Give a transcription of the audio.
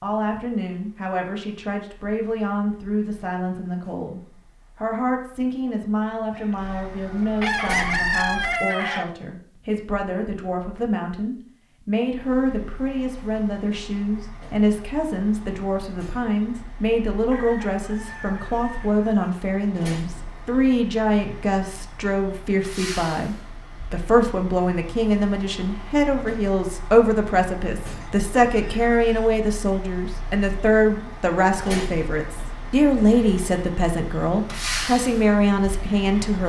All afternoon, however, she trudged bravely on through the silence and the cold, her heart sinking as mile after mile revealed no sign of a house or a shelter. His brother, the dwarf of the mountain, made her the prettiest red leather shoes, and his cousins, the dwarfs of the pines, made the little girl dresses from cloth woven on fairy looms. 3 giant gusts drove fiercely by, the first one blowing the king and the magician head over heels over the precipice, the second carrying away the soldiers, and the third the rascally favorites. "Dear lady," said the peasant girl, pressing Mariana's hand to her